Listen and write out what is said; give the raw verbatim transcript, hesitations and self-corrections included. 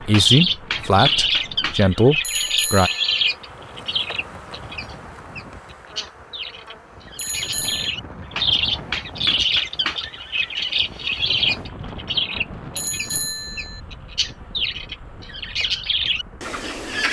Easy, flat, gentle, grind.